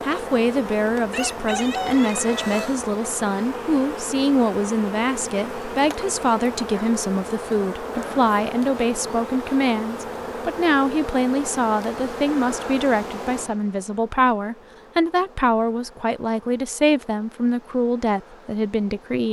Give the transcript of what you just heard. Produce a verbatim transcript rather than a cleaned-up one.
Halfway, the bearer of this present and message met his little son, who, seeing what was in the basket, begged his father to give him some of the food, and fly and obey spoken commands. But now he plainly saw that the thing must be directed by some invisible power, and that power was quite likely to save them from the cruel death that had been decreed.